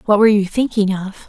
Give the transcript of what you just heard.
What were you thinking of?